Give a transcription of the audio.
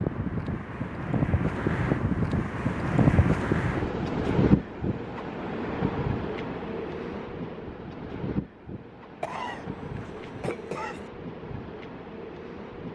(no speech)